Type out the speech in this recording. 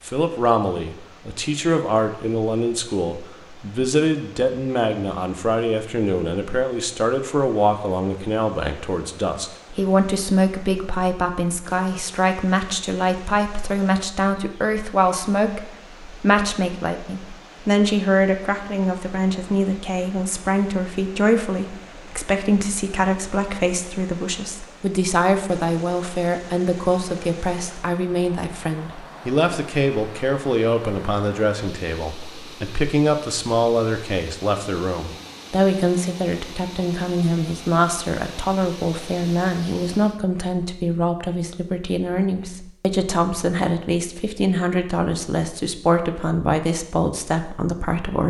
Philip Romilly, a teacher of art in the London School, visited Detton Magna on Friday afternoon and apparently started for a walk along the canal bank towards dusk. He wanted to smoke a big pipe up in sky, strike match to light pipe, throw match down to earth while smoke, match make lightning. Then she heard a crackling of the branches near the cave and sprang to her feet joyfully, expecting to see Cadoc's black face through the bushes. With desire for thy welfare and the cause of the oppressed, I remain thy friend. He left the cable carefully open upon the dressing table, and picking up the small leather case, left the room. Though he considered Captain Cunningham his master a tolerable fair man, he was not content to be robbed of his liberty and earnings. Major Thompson had at least $1,500 less to sport upon by this bold step on the part of